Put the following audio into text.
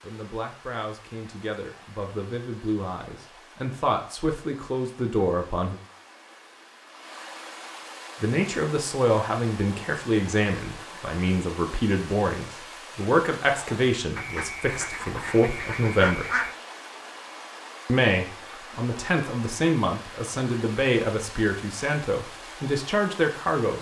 when the black brows came together above the vivid blue eyes, and thought swiftly closed the door upon him. The nature of the soil having been carefully examined by means of repeated borings, the work of excavation was fixed for the 4th of November. In May, on the 10th of the same month, ascended the Bay of Espiritu Santo, and discharged their cargoes